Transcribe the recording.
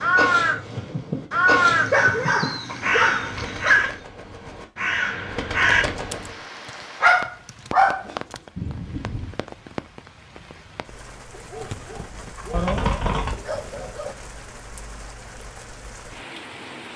(no speech)